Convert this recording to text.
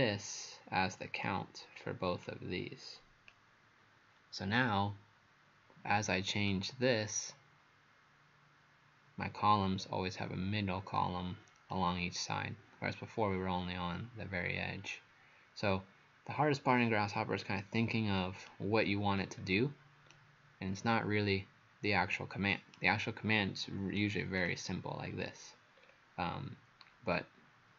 this as the count for both of these. So now, as I change this, my columns always have a middle column along each side, whereas before we were only on the very edge. So the hardest part in Grasshopper is kind of thinking of what you want it to do, and it's not really the actual command. The actual command is usually very simple like this, but